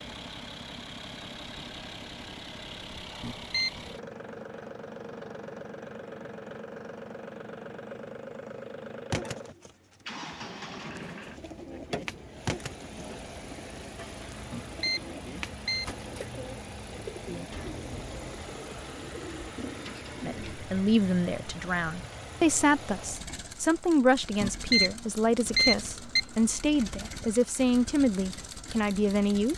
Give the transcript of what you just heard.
And leave them there to drown. They sat thus. Something brushed against Peter as light as a kiss, and stayed there, as if saying timidly, "Can I be of any use?"